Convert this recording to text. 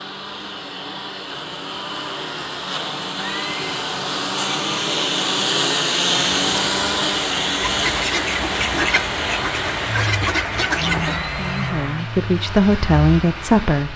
Head for the Reach the hotel and get supper.